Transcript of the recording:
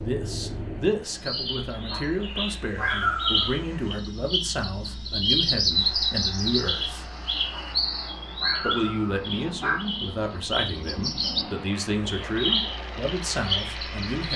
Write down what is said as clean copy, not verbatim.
This, coupled with our material prosperity, will bring into our beloved South a new heaven and a new earth. But will you let me assume, without reciting them, that these things are true? Beloved South, a new heaven.